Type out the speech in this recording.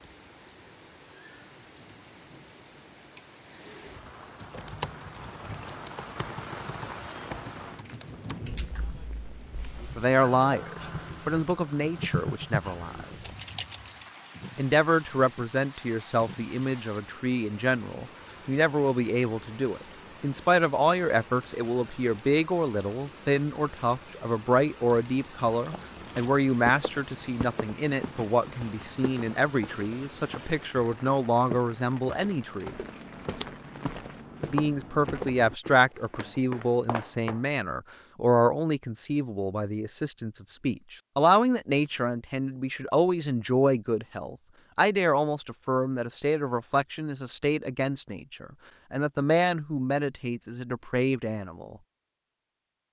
For they are liars, but in the book of nature, which never lies. Endeavor to represent to yourself the image of a tree in general, you never will be able to do it. In spite of all your efforts, it will appear big or little, thin or tufted, of a bright or a deep color, and were you master to see nothing in it but what can be seen in every tree, such a picture would no longer resemble any tree. Beings perfectly abstract are perceivable in the same manner, or are only conceivable by the assistance of speech. Allowing that nature intended we should always enjoy good health, I dare almost affirm that a state of reflection is a state against nature, and that the man who meditates is a depraved animal.